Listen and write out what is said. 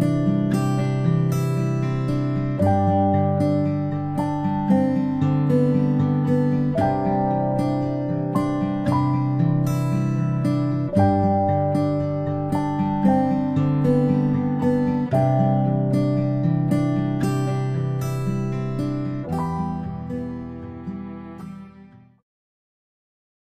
(no speech)